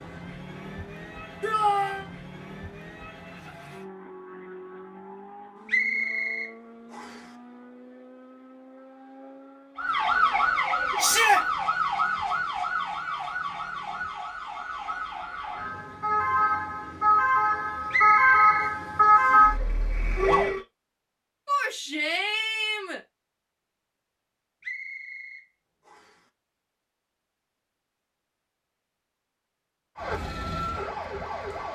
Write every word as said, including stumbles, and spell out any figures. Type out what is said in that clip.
(no speech)